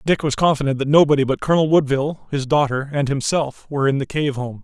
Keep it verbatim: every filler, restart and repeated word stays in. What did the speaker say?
Dick was confident that nobody but Colonel Woodville, his daughter, and himself were in the cave home.